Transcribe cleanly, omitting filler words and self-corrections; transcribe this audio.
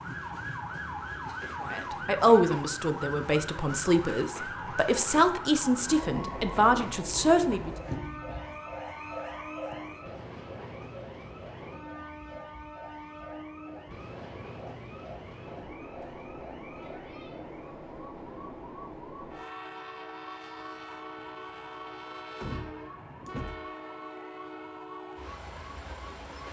I always understood they were based upon sleepers, but if southeastern stiffened, advantage should certainly be...